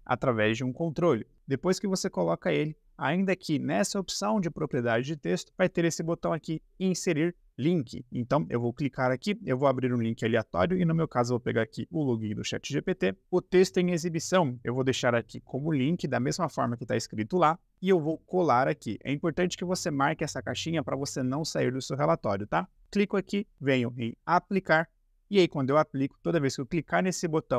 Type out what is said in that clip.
através de um controle. Depois que você coloca ele, ainda que nessa opção de propriedade de texto, vai ter esse botão aqui, inserir link. Então, eu vou clicar aqui, eu vou abrir um link aleatório e no meu caso eu vou pegar aqui o login do ChatGPT. O texto em exibição, eu vou deixar aqui como link, da mesma forma que está escrito lá, e eu vou colar aqui. É importante que você marque essa caixinha para você não sair do seu relatório, tá? Clico aqui, venho em aplicar, e aí quando eu aplico, toda vez que eu clicar nesse botão